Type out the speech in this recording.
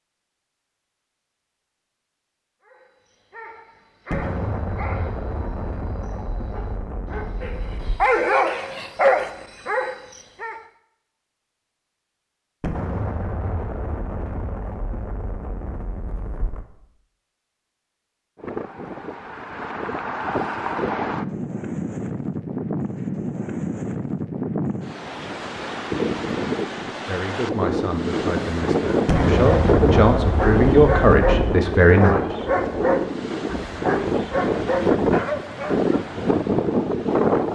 My son, replied the minister. You shall have the chance of proving your courage this very night.